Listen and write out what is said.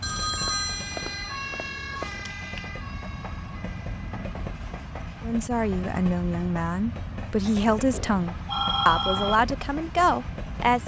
I'm sorry, you unknown young man, but he held his tongue. Bob was allowed to come and go as